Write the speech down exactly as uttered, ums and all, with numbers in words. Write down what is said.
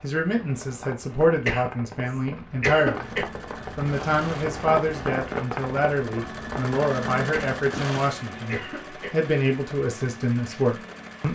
His remittances had supported the Hawkins family entirely, from the time of his father's death until latterly, when Laura, by her efforts in Washington, had been able to assist in this work.